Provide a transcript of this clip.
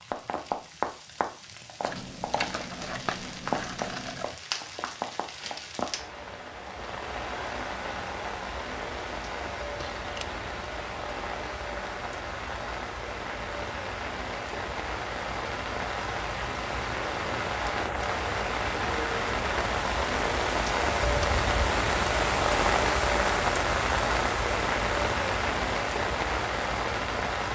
(no speech)